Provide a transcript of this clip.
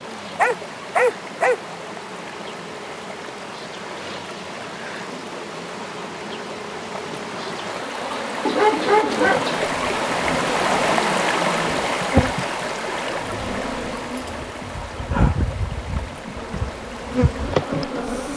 (no speech)